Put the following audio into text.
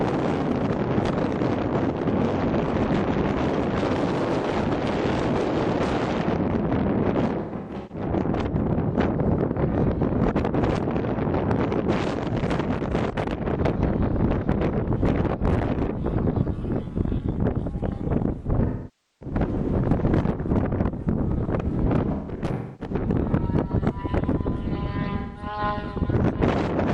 (no speech)